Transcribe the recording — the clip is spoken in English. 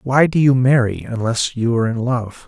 Why do you marry unless you are in love?